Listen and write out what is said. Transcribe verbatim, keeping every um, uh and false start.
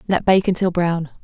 Let bake until brown.